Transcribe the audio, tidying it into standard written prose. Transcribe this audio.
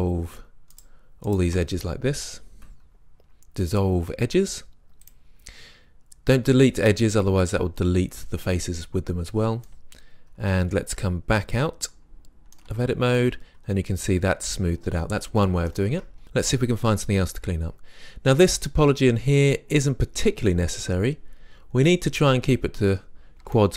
Dissolve all these edges like this. Dissolve edges. Don't delete edges, otherwise that will delete the faces with them as well. And let's come back out of edit mode, and you can see that's smoothed it out. That's one way of doing it. Let's see if we can find something else to clean up. Now this topology in here isn't particularly necessary. We need to try and keep it to quads